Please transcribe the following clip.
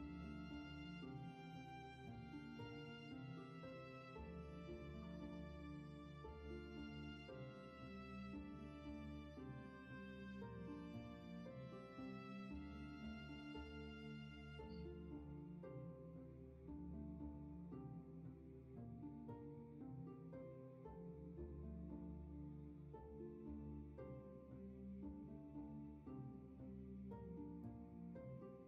(no speech)